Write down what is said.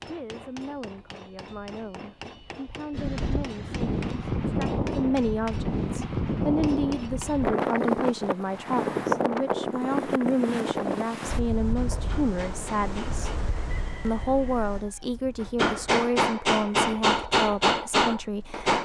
It is a melancholy of mine own, compounded of many scenes, extracted from many objects, and indeed the sundry contemplation of my travels, in which my often rumination wraps me in a most humorous sadness. And the whole world is eager to hear the stories and poems he hath to tell about his country,